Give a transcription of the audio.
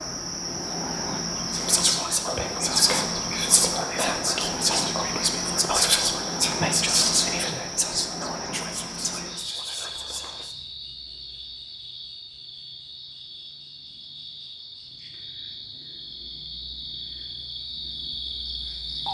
(no speech)